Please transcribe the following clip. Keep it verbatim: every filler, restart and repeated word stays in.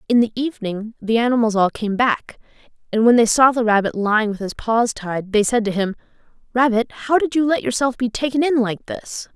In the evening, the animals all came back, and when they saw the rabbit lying with his paws tied, they said to him, "Rabbit, how did you let yourself be taken in like this?"